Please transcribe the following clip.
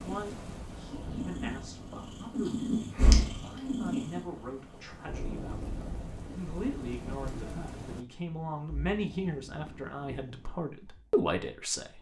One, he even asked Bob never wrote a tragedy about him, completely ignoring the fact that he came along many years after I had departed. Who, I dare say.